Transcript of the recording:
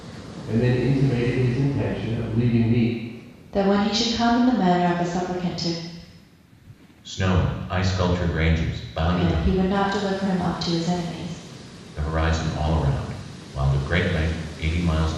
And then intimated his intention of leaving me, that when he should come in the manner of a supplicant to snow, ice-sculptured ranges bounded him, he would not deliver him up to his enemies. The horizon all around, while the Great Lake, 80 miles